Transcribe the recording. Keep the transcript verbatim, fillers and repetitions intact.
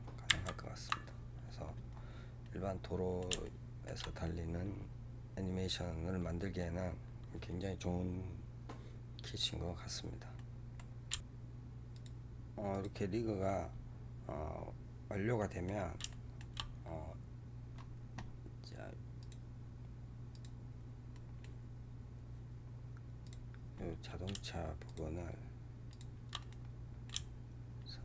가능할 것 같습니다. 그래서 일반 도로에서 달리는 애니메이션을 만들기에는 굉장히 좋은 킷인 것 같습니다. 어, 이렇게 리그가 어, 완료가 되면 어, 자, 이 자동차 부분을